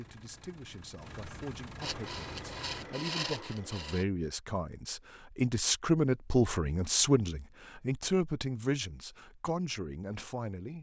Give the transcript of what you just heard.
to distinguish himself by forging epic records and even documents of various kinds, indiscriminate pilfering and swindling, interpreting visions, conjuring, and finally